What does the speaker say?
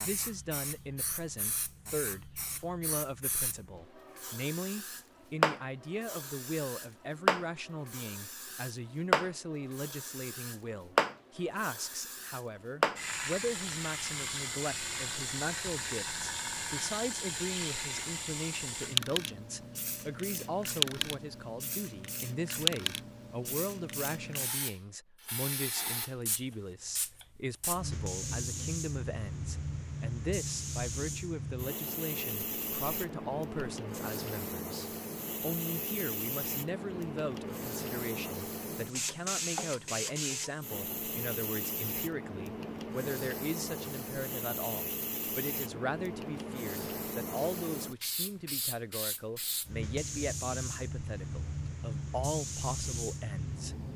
This is done in the present, third, formula of the principle, namely, in the idea of the will of every rational being as a universally legislating will. He asks, however, whether his maximus neglect of his natural gifts, besides agreeing with his inclination to indulgence, agrees also with what is called duty. In this way, a world of rational beings, mundus intelligibilis, is possible as a kingdom of ends, and this by virtue of the legislation proper to all persons as members. Only here we must never leave out of consideration that we cannot make out by any example, in other words empirically, whether there is such an imperative at all, but it is rather to be feared that all those which seem to be categorical may yet be at bottom hypothetical, of all possible ends.